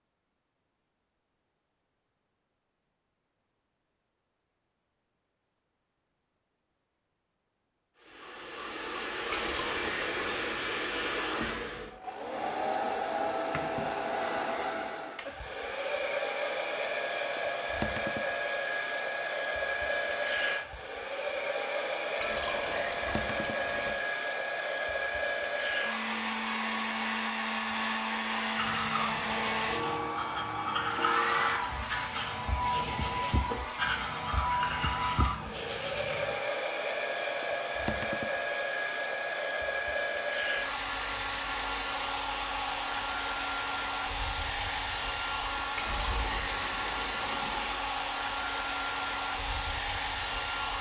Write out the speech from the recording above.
(no speech)